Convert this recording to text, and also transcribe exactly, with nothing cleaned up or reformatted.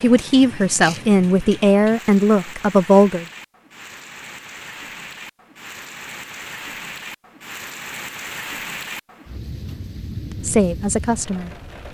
She would heave herself in with the air and look of a vulgar. Save as a customer.